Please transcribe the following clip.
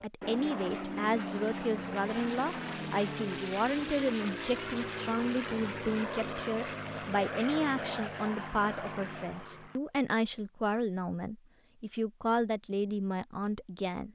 At any rate, as Dorothea's brother-in-law, I feel warranted in objecting strongly to his being kept here by any action on the part of her friends. You and I shall quarrel now, man, if you call that lady my aunt again.